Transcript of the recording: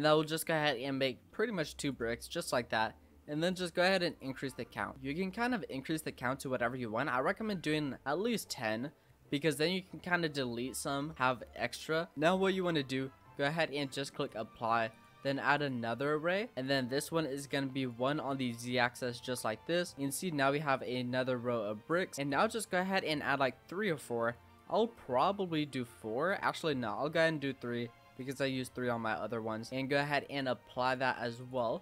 Now we'll just go ahead and make pretty much 2 bricks just like that, and then just go ahead and increase the count. You can kind of increase the count to whatever you want. I recommend doing at least 10 because then you can kind of delete some, have extra. Now what you want to do, go ahead and just click apply, then add another array, and then this one is going to be 1 on the z-axis just like this. You can see now we have another row of bricks, and now just go ahead and add like 3 or 4. I'll probably do 4. Actually no, I'll go ahead and do 3 because I used 3 on my other ones, and go ahead and apply that as well.